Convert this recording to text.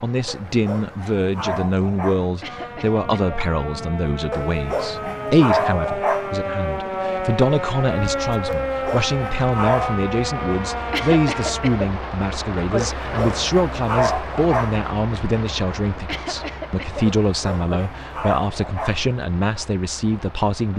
On this dim verge of the known world, there were other perils than those of the waves. Aid, however, was at hand, for Don O'Connor and his tribesmen, rushing pell-mell from the adjacent woods, raised the swooning masqueraders, and with shrill clamours bore them their arms within the sheltering thickets. The Cathedral of St. Malo, where after confession and mass they received the parting